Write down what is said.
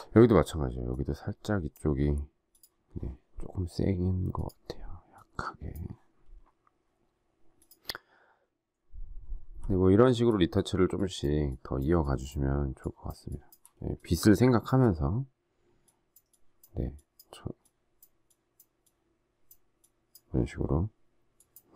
여기도 마찬가지예요. 여기도 살짝 이쪽이 조금 세긴 것 같아요. 약하게. 뭐 이런 식으로 리터치를 조금씩 더 이어가 주시면 좋을 것 같습니다. 빛을 생각하면서 이런 식으로